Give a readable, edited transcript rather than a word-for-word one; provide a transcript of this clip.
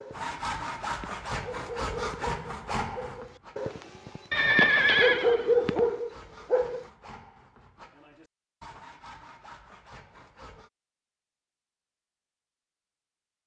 (no speech)